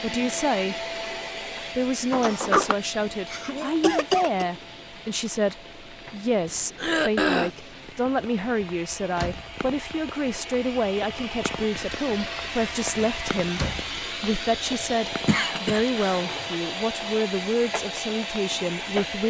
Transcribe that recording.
What do you say? There was no answer, so I shouted, "Are you there?" And she said, "Yes," faint-like. "Don't let me hurry you," said I. "But if you agree straight away, I can catch Bruce at home, for I've just left him." With that she said, "Very well, dear." What were the words of salutation with